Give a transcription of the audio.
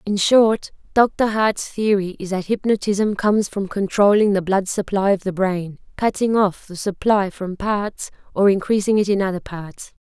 In short, Dr. Hart's theory is that hypnotism comes from controlling the blood supply of the brain, cutting off the supply from parts or increasing it in other parts.